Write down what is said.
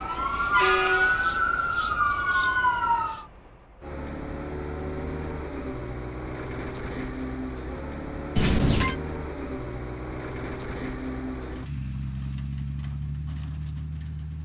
(no speech)